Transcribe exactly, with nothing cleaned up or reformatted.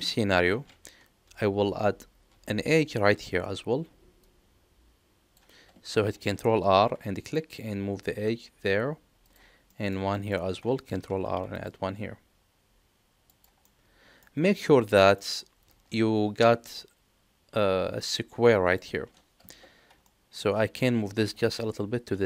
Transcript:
scenario, I will add an edge right here as well. So hit Control R and click and move the edge there, and one here as well. Control R and add one here. Make sure that you got uh, a square right here. So I can move this just a little bit to the